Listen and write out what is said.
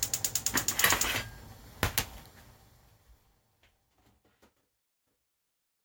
(no speech)